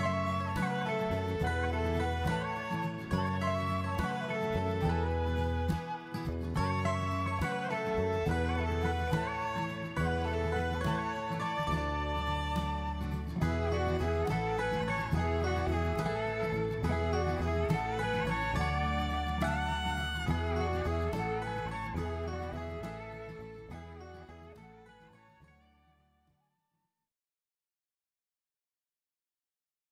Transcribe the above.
(no speech)